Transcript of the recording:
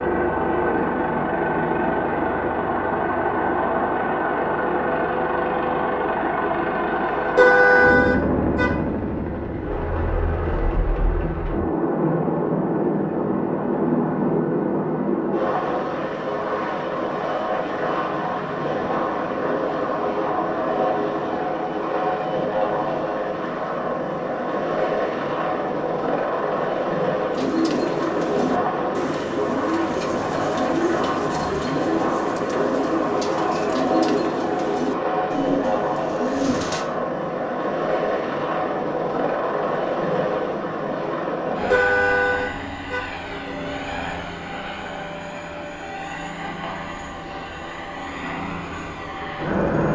(no speech)